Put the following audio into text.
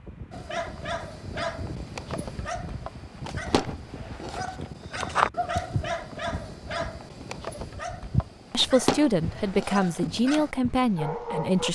Student had become the genial companion and interesting